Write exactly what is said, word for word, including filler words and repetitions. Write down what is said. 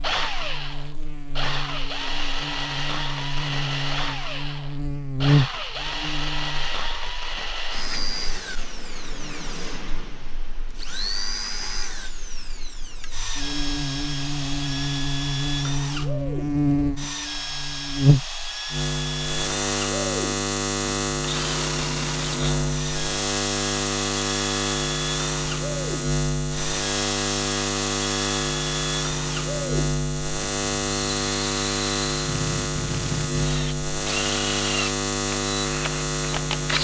(no speech)